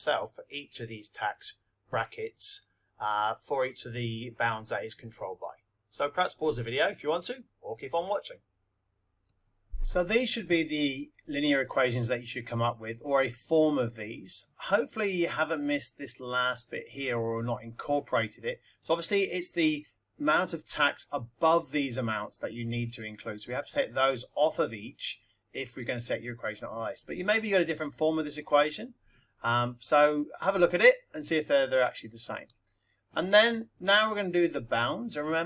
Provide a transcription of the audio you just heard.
itself for each of these tax brackets for each of the bounds that is controlled by. So perhaps pause the video if you want to, or keep on watching. So these should be the linear equations that you should come up with, or a form of these. Hopefully you haven't missed this last bit here or not incorporated it. So obviously it's the amount of tax above these amounts that you need to include. So we have to take those off of each if we're going to set your equation like this. But you maybe got a different form of this equation. So have a look at it and see if they're actually the same. And then now we're going to do the bounds. And remember,